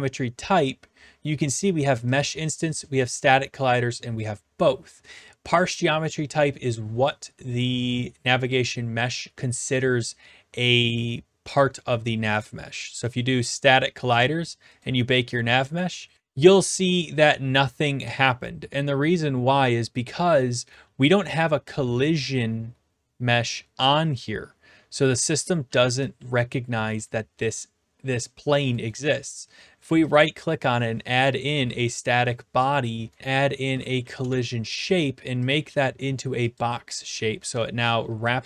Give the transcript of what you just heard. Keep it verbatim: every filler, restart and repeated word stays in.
geometry type, you can see we have mesh instance, we have static colliders, and we have both. Parse geometry type is what the navigation mesh considers a part of the nav mesh. So if you do static colliders and you bake your nav mesh, you'll see that nothing happened. And the reason why is because we don't have a collision mesh on here. So the system doesn't recognize that this, this plane exists. If we right click on it and add in a static body, add in a collision shape and make that into a box shape. So it now wraps